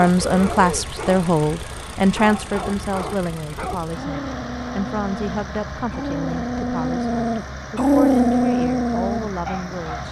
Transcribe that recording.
arms unclasped their hold and transferred themselves willingly to Polly's neck, and Phronsie hugged up comfortingly to Polly's heart, which poured into her ear all the loving words